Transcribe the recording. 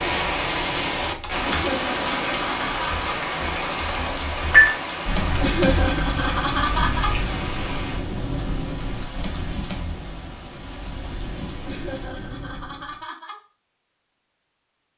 (no speech)